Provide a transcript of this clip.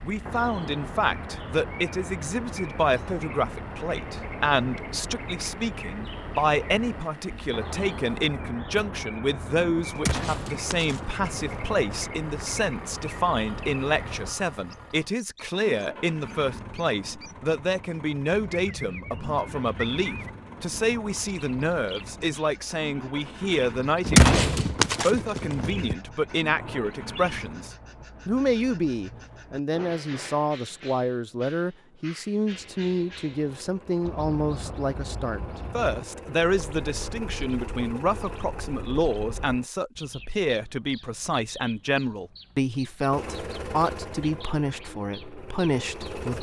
We found, in fact, that it is exhibited by a photographic plate, and, strictly speaking, by any particular taken in conjunction with those which have the same passive place in the sense defined in Lecture 7. It is clear, in the first place, that there can be no datum apart from a belief. To say we see the nerves is like saying we hear the nightingale. Both are convenient but inaccurate expressions. Who may you be? And then as he saw the squire's letter, he seemed to me to give something almost like a start. First, there is the distinction between rough approximate laws and such as appear to be precise and general. He felt ought to be punished for it, punished with